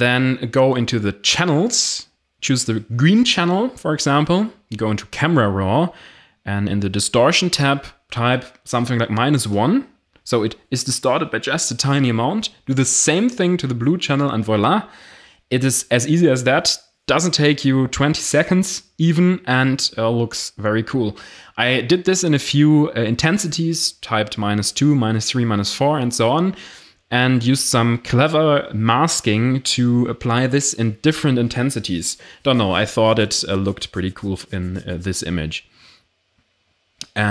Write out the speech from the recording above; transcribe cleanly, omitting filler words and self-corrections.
Then go into the channels, choose the green channel, for example. You go into Camera Raw, and in the distortion tab, type something like -1. So it is distorted by just a tiny amount. Do the same thing to the blue channel and voila. It is as easy as that. Doesn't take you 20 seconds even, and looks very cool. I did this in a few intensities, typed -2, -3, -4, and so on, and used some clever masking to apply this in different intensities. Don't know, I thought it looked pretty cool in this image.